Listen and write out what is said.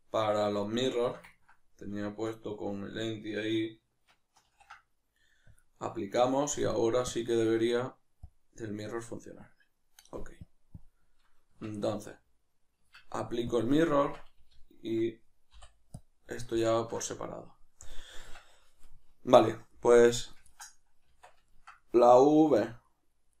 para los mirrors. Tenía puesto con el lenti ahí. Aplicamos y ahora sí que debería el mirror funcionar. Ok. Entonces, aplico el mirror y esto ya por separado. Vale, pues la V